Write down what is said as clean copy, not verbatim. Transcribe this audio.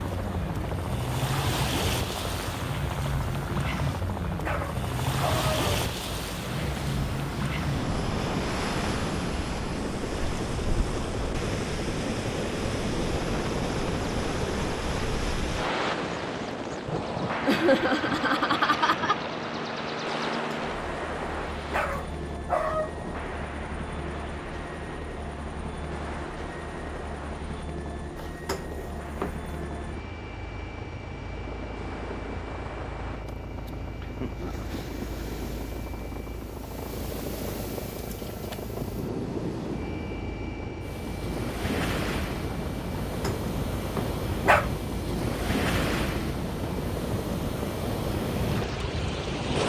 (no speech)